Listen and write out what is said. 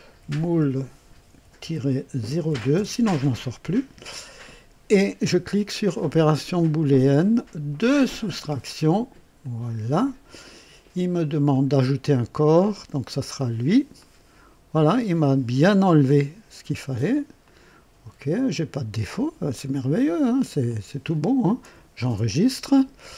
moule-02, sinon je n'en sors plus. Et je clique sur opération booléenne de soustraction. Voilà. Il me demande d'ajouter un corps, donc ça sera lui. Voilà, il m'a bien enlevé ce qu'il fallait. Ok, j'ai pas de défaut, c'est merveilleux, hein, c'est tout bon. Hein. J'enregistre.